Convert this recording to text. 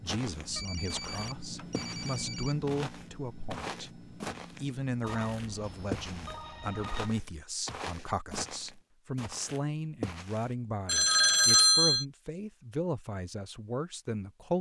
Jesus on his cross must dwindle to a point, even in the realms of legend under Prometheus on Caucasus. From the slain and rotting body, its fervent faith vilifies us worse than the